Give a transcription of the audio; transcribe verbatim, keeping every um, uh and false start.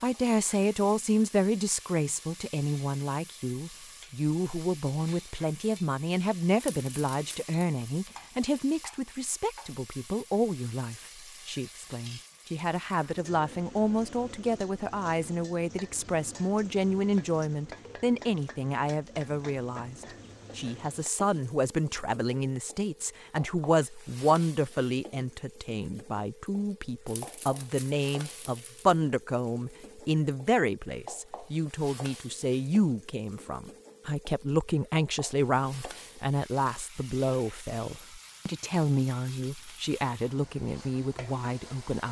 I dare say it all seems very disgraceful to anyone like you, you who were born with plenty of money and have never been obliged to earn any, and have mixed with respectable people all your life," she exclaimed. She had a habit of laughing almost altogether with her eyes in a way that expressed more genuine enjoyment than anything I have ever realized. "She has a son who has been traveling in the States and who was wonderfully entertained by two people of the name of Bundercombe in the very place you told me to say you came from." I kept looking anxiously round, and at last the blow fell. "To tell me, are you?" she added, looking at me with wide open eyes.